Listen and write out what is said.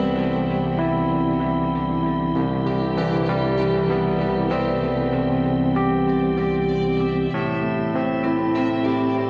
(no speech)